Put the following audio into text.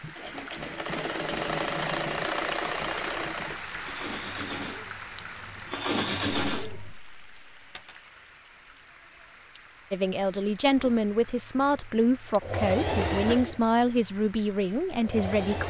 Living elderly gentleman with his smart blue frock coat, his winning smile, his ruby ring, and his ready